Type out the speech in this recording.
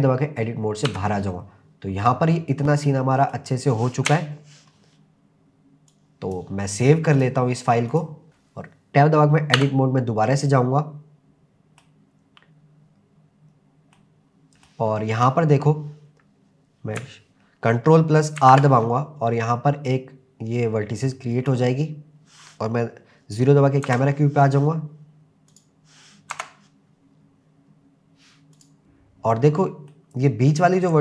दबा के edit mode से बाहर आ जाऊंगा। तो यहाँ पर ये इतना सीन हमारा अच्छे से हो चुका है। तो मैं सेव कर लेता हूँ इस फाइल को और टैब दबा के मैं एडिट मोड में दोबारा से जाऊंगा और यहाँ पर देखो मैं Ctrl+R दबाऊंगा और यहाँ पर एक ये वर्टिसेस क्रिएट हो जाएगी और मैं 0 दबा के कैमरा क्यू पे आ जाऊंगा और देखो ये बीच वाली जो